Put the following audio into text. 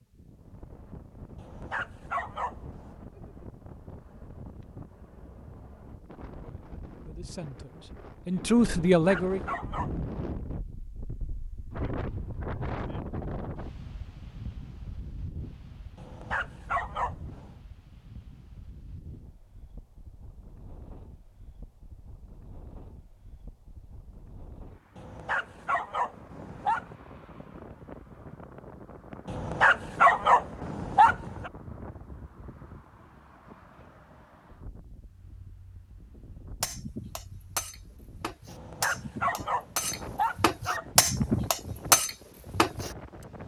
The centers. In truth, the allegory.